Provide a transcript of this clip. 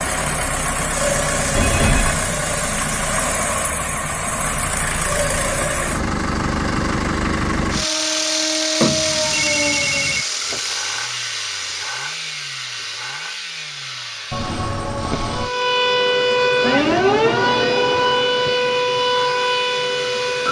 (no speech)